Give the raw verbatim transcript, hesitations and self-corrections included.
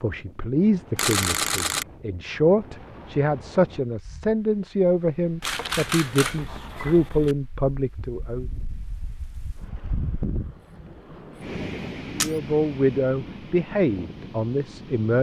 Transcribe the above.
for she pleased the king with tea. In short, she had such an ascendancy over him that he didn't scruple in public to own. The amiable widow behaved on this emergency